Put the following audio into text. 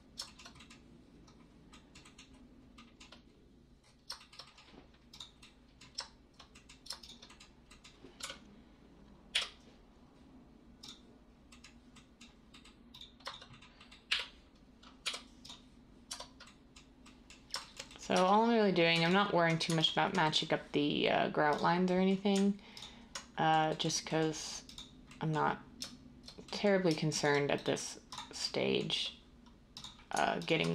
So all I'm really doing, I'm not worrying too much about matching up the grout lines or anything, just because I'm not terribly concerned at this stage getting